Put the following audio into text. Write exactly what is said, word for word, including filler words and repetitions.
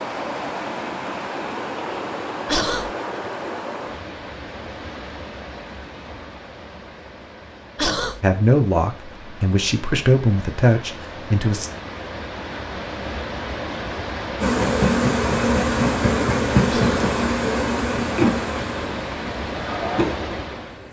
Had no lock, and which she pushed open with a touch into a